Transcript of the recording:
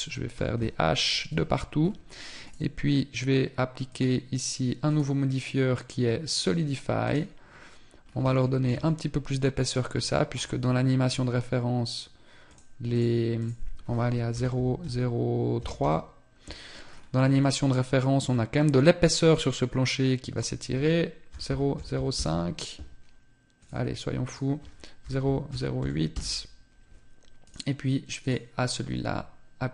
Je vais faire des hash de partout. Et puis, je vais appliquer ici un nouveau modifieur qui est Solidify. On va leur donner un petit peu plus d'épaisseur que ça, puisque dans l'animation de référence, on va aller à 0,03. Dans l'animation de référence, on a quand même de l'épaisseur sur ce plancher qui va s'étirer. 0,05. Allez, soyons fous. 0,08. Et puis, je vais à celui-là